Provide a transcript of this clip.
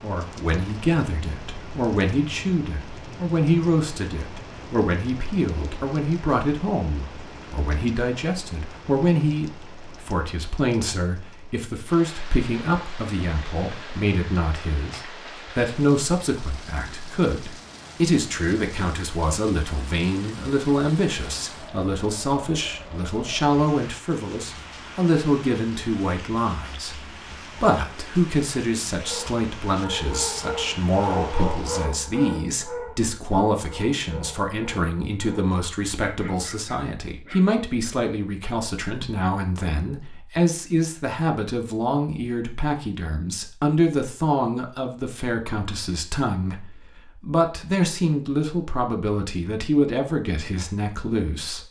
or when he gathered it, or when he chewed it, or when he roasted it, or when he peeled, or when he brought it home, or when he digested, or when he... For 'tis plain, sir, if the first picking up of the apple made it not his, that no subsequent act could. It is true the Countess was a little vain, a little ambitious, a little selfish, a little shallow and frivolous, a little given to white lies. But who considers such slight blemishes, such moral pimples as these, disqualifications for entering into the most respectable society? He might be slightly recalcitrant now and then, as is the habit of long-eared pachyderms, under the thong of the fair Countess's tongue, but there seemed little probability that he would ever get his neck loose.